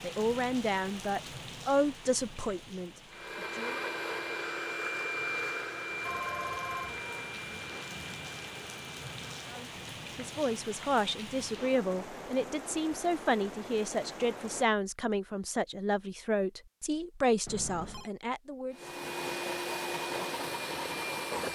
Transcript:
They all ran down, but oh, disappointment. His voice was harsh and disagreeable, and it did seem so funny to hear such dreadful sounds coming from such a lovely throat. She braced herself, and at the word